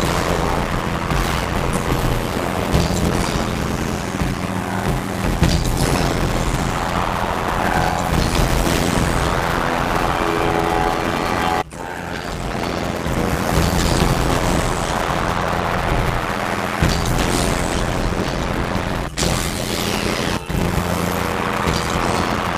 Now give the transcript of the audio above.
(no speech)